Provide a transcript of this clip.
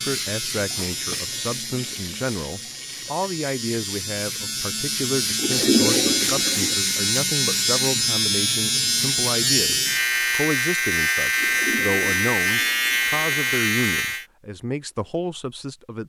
abstract nature of substance in general, all the ideas we have of particular distinct sorts of substances are nothing but several combinations of simple ideas, coexisting in such, though unknown, cause of their union, as makes the whole subsist of itself.